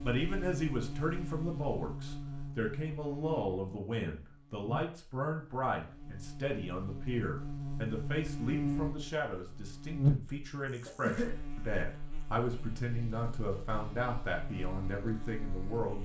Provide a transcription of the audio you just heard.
But even as he was turning from the bulwarks, there came a lull of the wind. The lights burned bright and steady on the pier, and the face leaped from the shadows, distinct in feature and expression. Dad, I was pretending not to have found out that beyond everything in the world